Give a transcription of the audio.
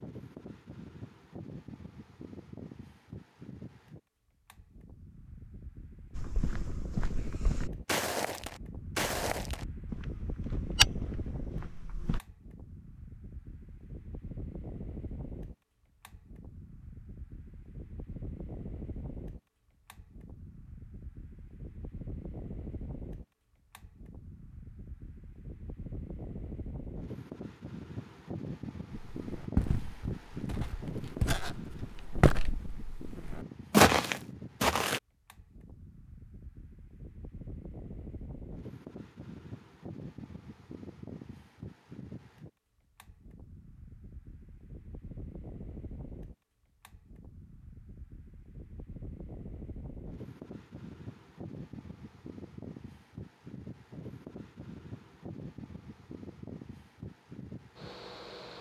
(no speech)